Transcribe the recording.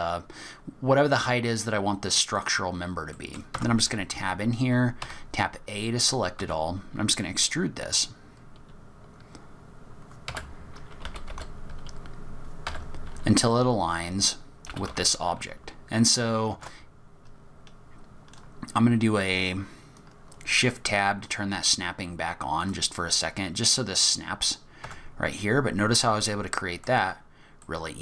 whatever the height is that I want this structural member to be. Then I'm just going to tab in here, tap A to select it all, and I'm just going to extrude this. Until it aligns with this object. And so I'm going to do a Shift tab to turn that snapping back on just for a second, just so this snaps right here. But notice how I was able to create that really